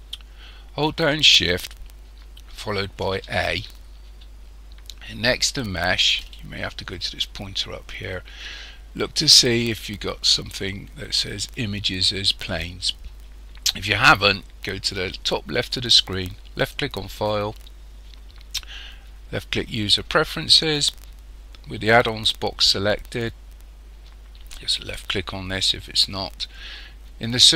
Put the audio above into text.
Hold down Shift followed by A, and next to Mesh you may have to go to this pointer up here. Look to see if you got something that says Images as Planes. If you haven't, go to the top left of the screen, left click on File, left click User Preferences. With the add-ons box selected, just left click on this if it's not. In the